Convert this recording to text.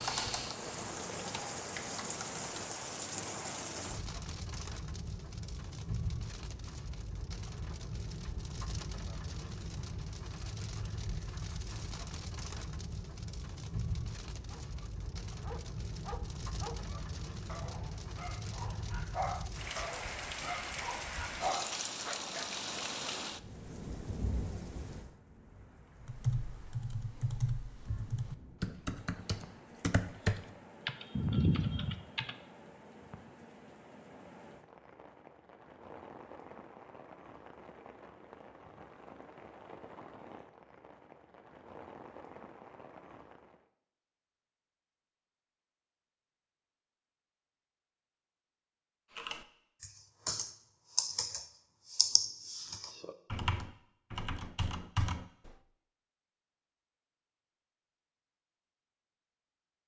(no speech)